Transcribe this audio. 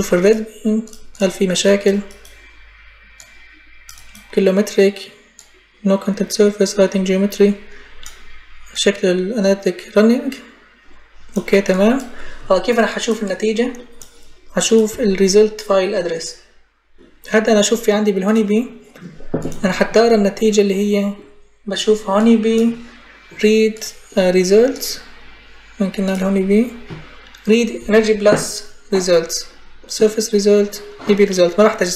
شوف الريدمي هل في مشاكل. كيلومتريك no content surface lighting geometry شكل الاناليتيك رننج. اوكي تمام. كيف انا هشوف النتيجة؟ هشوف الريزلت فايل ادرس. هذا انا اشوف في عندي بالهوني بي، انا هختار النتيجة اللي هي بشوف هوني بي read results. ممكن نعمل هوني بي read energy plus results surface result EB result. ما راح